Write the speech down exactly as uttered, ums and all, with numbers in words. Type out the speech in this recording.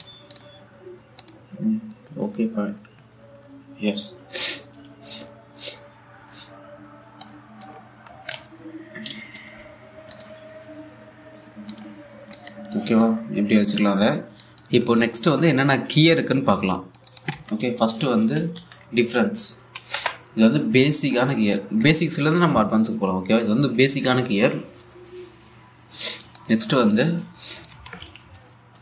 mm, okay, fine. Yes. ஓகேவா, எப்படி வச்சுக்கலாம் அதை. இப்போ நெக்ஸ்ட்டு வந்து என்னென்ன கீயாக இருக்குதுன்னு பார்க்கலாம். ஓகே, ஃபஸ்ட்டு வந்து டிஃப்ரென்ஸ். இது வந்து பேசிக்கான கியர். பேசிக்ஸ்லேருந்து நம்ம அட்வான்ஸுக்கு போகலாம். ஓகேவா, இது வந்து பேசிக்கான கியர். நெக்ஸ்ட்டு வந்து